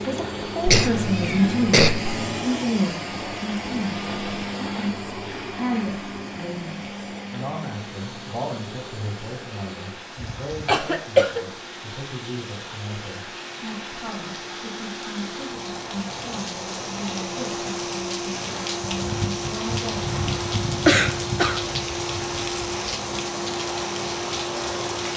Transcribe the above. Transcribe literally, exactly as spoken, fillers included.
There's a whole person waiting too. Engineer, mechanic, technician, pilot, layman. And all answer, volunteer for her voice model, and slowly start to report the busy week at commercial. Not polished, it was uncritical and strong. It was a good preparation for the day and well done.